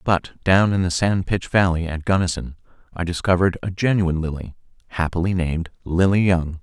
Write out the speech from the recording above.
But down in the Sandpitch Valley at Gunnison, I discovered a genuine lily, happily named Lily Young.